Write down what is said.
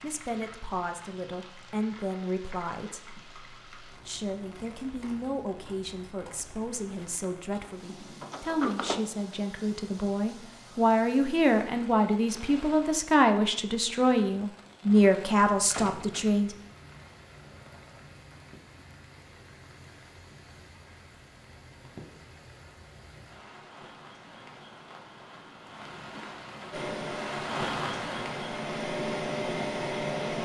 Miss Bennet paused a little and then replied, "Surely there can be no occasion for exposing him so dreadfully." "Tell me," she said gently to the boy, "why are you here, and why do these people of the sky wish to destroy you?" "Mere cattle stopped the train."